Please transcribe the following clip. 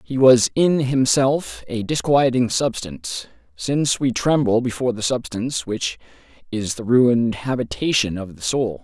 He was in himself a disquieting substance. Since we tremble before the substance which is the ruined habitation of the soul,